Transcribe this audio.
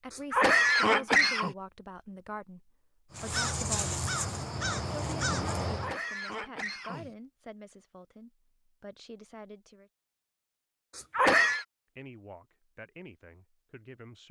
At recess, the girls usually walked about in the garden, or tossed the ball down. From Miss Patton's garden, said Mrs. Fulton, but she decided to... Any walk that anything could give him